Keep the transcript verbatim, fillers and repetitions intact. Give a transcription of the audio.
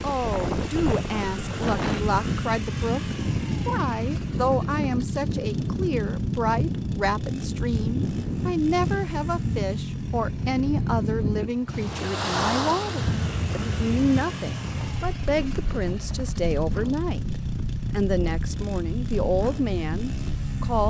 "Oh, do ask, Lucky Luck!" cried the brook. "Why, though I am such a clear, bright, rapid stream, I never have a fish or any other living creature in my water?" But he could do nothing but beg the prince to stay over night, and the next morning the old man called.